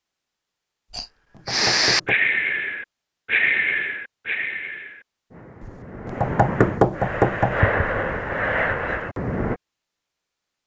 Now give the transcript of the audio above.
(no speech)